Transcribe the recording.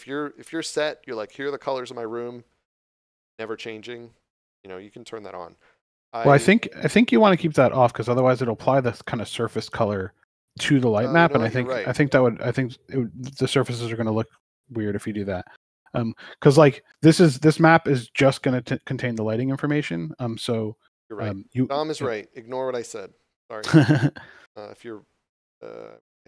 If you're set, you're like, here are the colors of my room, never changing, you know, you can turn that on. Well, I think you want to keep that off, because otherwise it'll apply this kind of surface color to the light map, and I think the surfaces are going to look weird if you do that. Because like this map is just going to contain the lighting information. So you're right. Dom is right. Ignore what I said. Sorry. If you're